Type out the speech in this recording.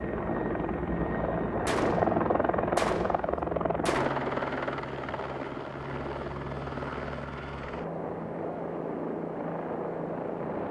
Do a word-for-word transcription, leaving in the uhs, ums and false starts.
(no speech)